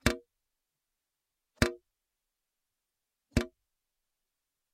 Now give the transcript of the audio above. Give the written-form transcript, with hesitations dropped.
(no speech)